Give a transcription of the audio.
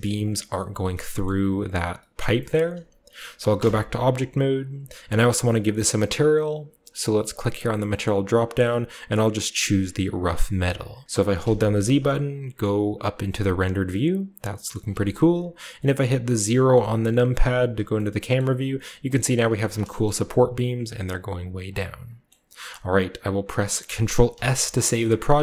beams aren't going through that pipe there. So I'll go back to object mode, and I also want to give this a material. So let's click here on the material dropdown, and I'll just choose the rough metal. So if I hold down the Z button, go up into the rendered view, that's looking pretty cool. And if I hit the 0 on the numpad to go into the camera view, you can see now we have some cool support beams, and they're going way down. All right, I will press Ctrl S to save the project.